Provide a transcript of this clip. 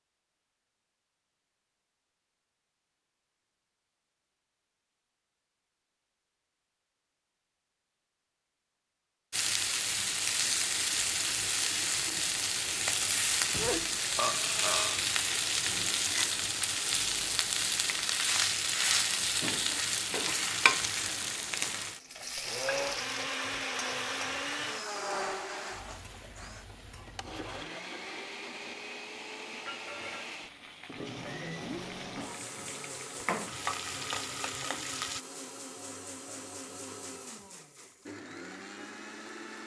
(no speech)